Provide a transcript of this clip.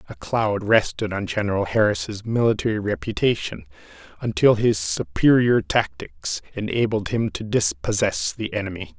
A cloud rested on General Harris's military reputation until his superior tactics enabled him to dispossess the enemy.